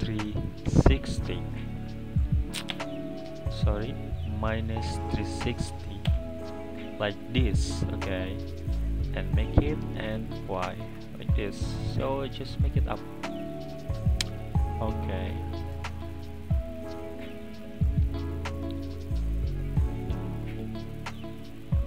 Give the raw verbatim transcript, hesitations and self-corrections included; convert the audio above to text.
three sixty, sorry, minus three sixty, like this, okay, and make it and y like this. So just make it up, okay.